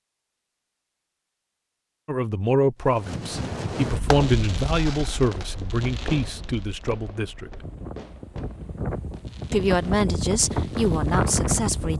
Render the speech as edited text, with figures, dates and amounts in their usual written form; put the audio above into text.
of the Moro province, he performed an invaluable service in bringing peace to this troubled district. Give your advantages, you will not successfully